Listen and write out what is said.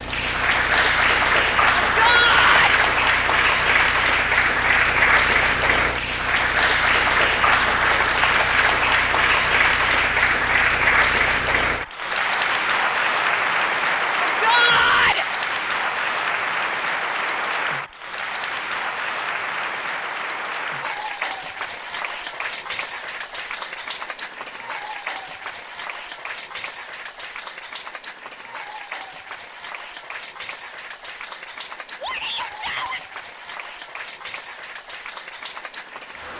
(no speech)